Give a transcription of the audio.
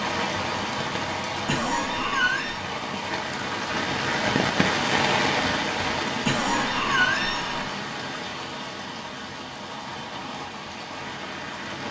(no speech)